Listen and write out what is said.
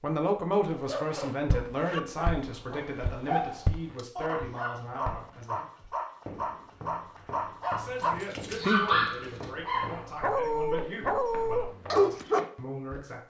When the locomotive was first invented, learned scientists predicted that the limited speed was 30 miles an hour. It says in the end of this story that it would break the whole time anyone but you. Well, moon or exact.